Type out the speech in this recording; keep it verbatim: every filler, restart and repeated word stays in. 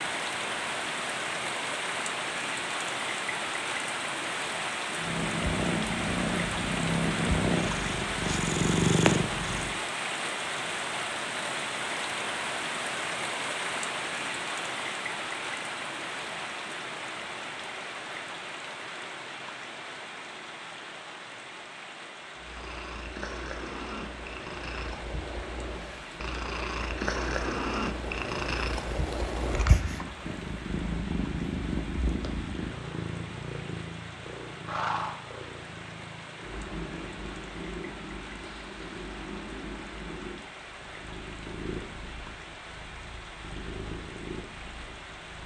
(no speech)